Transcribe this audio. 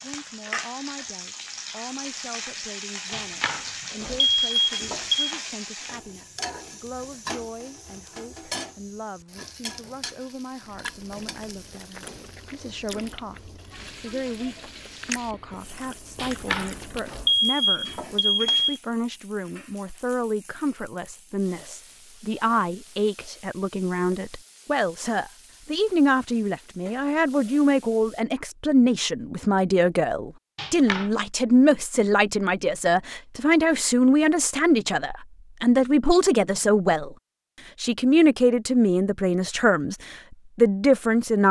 Once more, all my doubts, all my self-upbraidings vanished, and gave place to the exquisite sense of happiness, a glow of joy and hope and love which seemed to rush over my heart the moment I looked at her. Mrs. Sherwin coughed. A very weak, small cough, half stifled in its birth. Never was a richly furnished room more thoroughly comfortless than this. The eye ached at looking round it. "Well, sir, the evening after you left me, I had what you may call an explanation with my dear girl. Delighted, most delighted, my dear sir, to find how soon we understand each other, and that we pull together so well. She communicated to me in the plainest terms the difference in